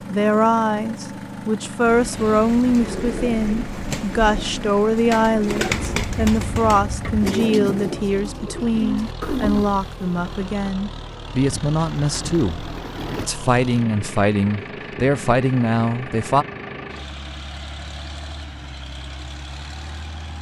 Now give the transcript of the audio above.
Their eyes, which first were only mist within, gushed over the eyelids, then the frost congealed the tears between, and locked them up again. It's monotonous too. It's fighting and fighting. They are fighting now. They fought